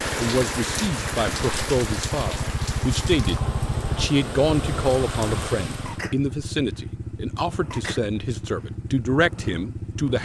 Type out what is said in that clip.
and was received by Prostov's father, who stated she had gone to call upon a friend in the vicinity and offered to send his servant to direct him to the